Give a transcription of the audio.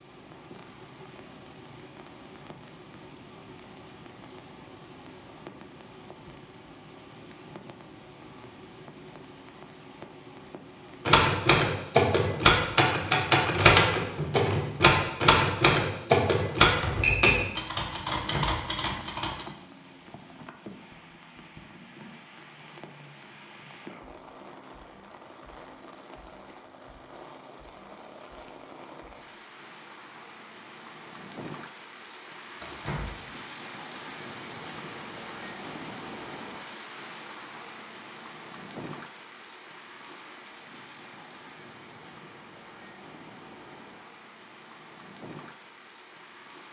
(no speech)